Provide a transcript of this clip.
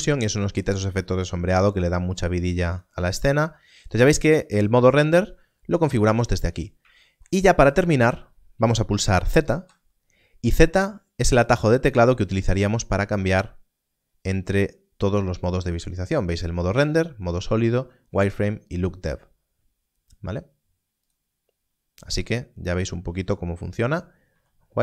y eso nos quita esos efectos de sombreado que le dan mucha vidilla a la escena. Entonces ya veis que el modo render lo configuramos desde aquí. Y ya para terminar vamos a pulsar Z, y Z es el atajo de teclado que utilizaríamos para cambiar entre todos los modos de visualización. Veis el modo render, modo sólido, wireframe y look dev. ¿Vale? Así que ya veis un poquito cómo funciona.